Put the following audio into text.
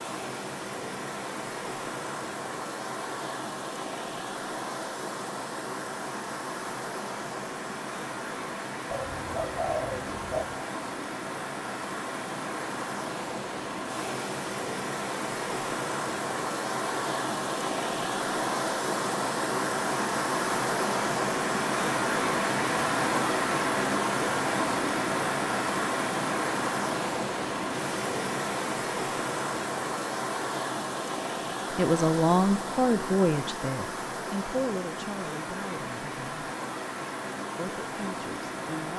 It was a long, hard voyage there, and poor little Charlie died on the way. Both adventures and